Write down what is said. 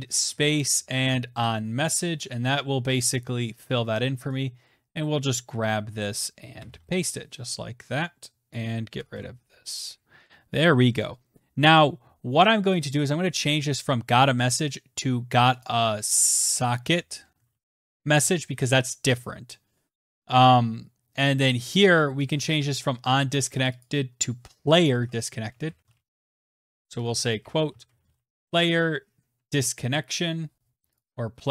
space and on message, and that will basically fill that in for me. And we'll just grab this and paste it just like that and get rid of this. There we go. Now, what I'm going to do is I'm going to change this from got a message to got a socket message because that's different. And then here we can change this from on disconnected to player disconnected. So we'll say quote player disconnection or